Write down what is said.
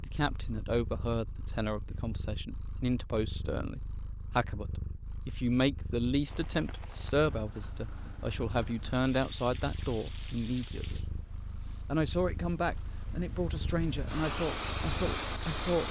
The captain had overheard the tenor of the conversation and interposed sternly. "Hakkabut, if you make the least attempt to disturb our visitor, I shall have you turned outside that door immediately." "And I saw it come back, and it brought a stranger, and I thought,